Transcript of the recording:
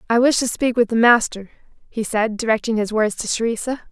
"I wish to speak with the master," he said, directing his words to Sharissa.